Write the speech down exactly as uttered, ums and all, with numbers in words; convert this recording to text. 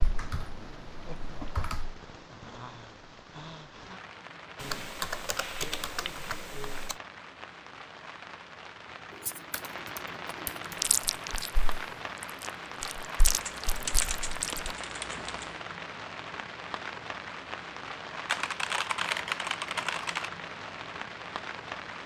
(no speech)